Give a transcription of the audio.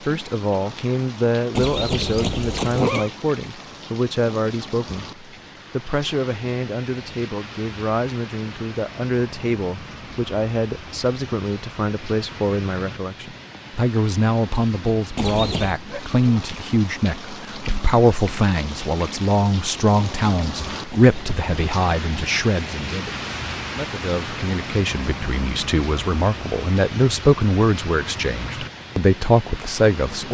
First of all came the little episode from the time of my courting, of which I have already spoken. The pressure of a hand under the table gave rise in the dream to the under the table, which I had subsequently to find a place for in my recollection. Tiger was now upon the bull's broad back, clinging to the huge neck, with powerful fangs, while its long, strong talons ripped the heavy hide into shreds and ribbons. The method of communication between these two was remarkable in that no spoken words were exchanged. They talked with the Sagoths